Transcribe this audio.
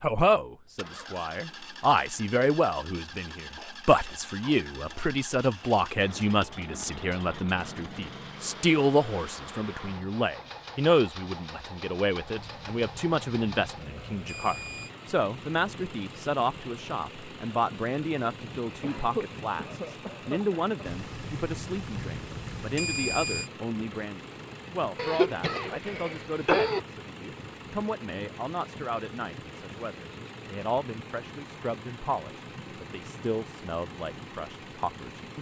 "Ho, ho!" said the Squire, "I see very well who has been here. But as for you, a pretty set of blockheads you must be to sit here and let the Master Thief steal the horses from between your legs. He knows we wouldn't let him get away with it, and we have too much of an investment in King Jafar." So the Master Thief set off to a shop and bought brandy enough to fill 2 pocket flasks, and into one of them he put a sleepy drink, but into the other only brandy. "Well, for all that, I think I'll just go to bed," said the youth. "Come what may, I'll not stir out at night in such weather." They had all been freshly scrubbed and polished, but they still smelled like crushed cockroaches.